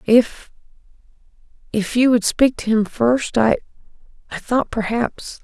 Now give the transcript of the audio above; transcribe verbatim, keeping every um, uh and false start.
If if you would speak to him first, I I thought perhaps